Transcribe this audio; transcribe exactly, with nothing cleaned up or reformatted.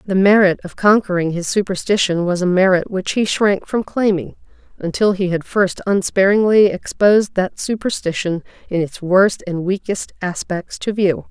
The merit of conquering his superstition was a merit which he shrank from claiming, until he had first unsparingly exposed that superstition in its worst and weakest aspects to view.